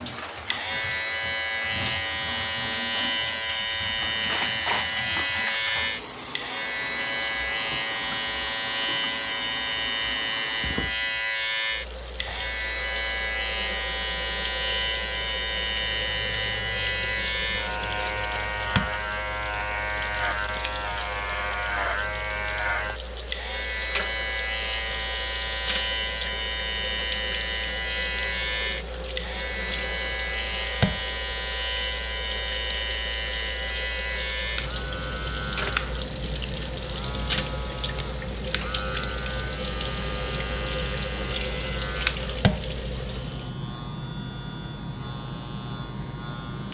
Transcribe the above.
(no speech)